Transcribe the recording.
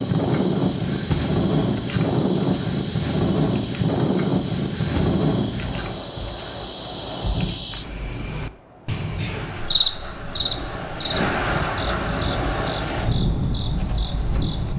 (no speech)